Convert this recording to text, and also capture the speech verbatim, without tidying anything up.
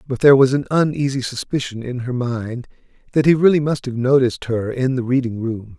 but there was an uneasy suspicion in her mind that he really must have noticed her in the reading room.